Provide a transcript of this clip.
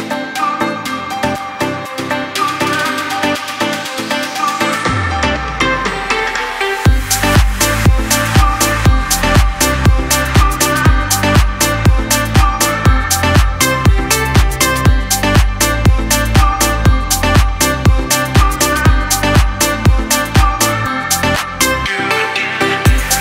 (no speech)